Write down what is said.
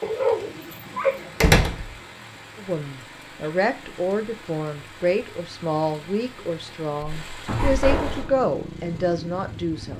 Woman, erect or deformed, great or small, weak or strong, who is able to go and does not do so.